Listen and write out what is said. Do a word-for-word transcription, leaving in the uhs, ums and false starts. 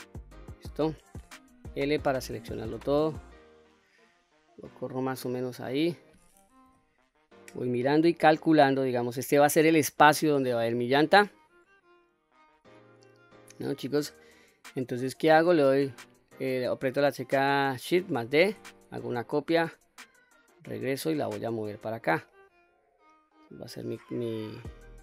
Listo. L para seleccionarlo todo. Lo corro más o menos ahí. Voy mirando y calculando, digamos, este va a ser el espacio donde va a ir mi llanta. ¿No, chicos? Entonces, ¿qué hago? Le doy, eh, aprieto la tecla Shift más D, hago una copia, regreso y la voy a mover para acá. Va a ser mi, mi,